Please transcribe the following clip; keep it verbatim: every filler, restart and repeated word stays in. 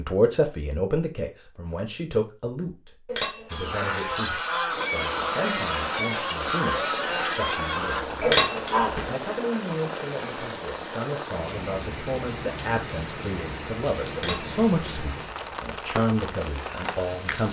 towards Safie and opened the case, from whence she took a lute and presented it to her. Then and accompanying the instrument with his voice, sung a song about the torments that absence creates to lovers with so much sweetness, and it charmed the Caliph and all the company.